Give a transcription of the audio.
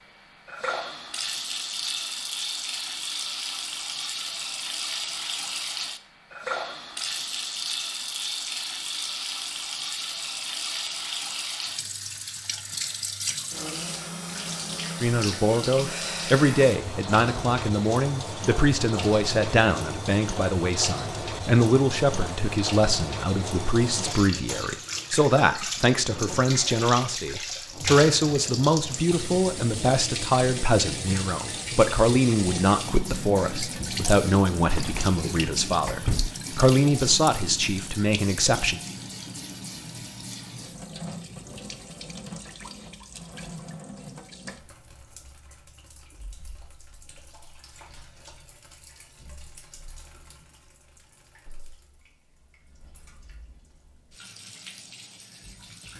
Every day, at 9 o'clock in the morning, the priest and the boy sat down on a bank by the wayside, and the little shepherd took his lesson out of the priest's breviary. So that, thanks to her friend's generosity, Teresa was the most beautiful and the best attired peasant near Rome. But Carlini would not quit the forest without knowing what had become of Rita's father. Carlini besought his chief to make an exception.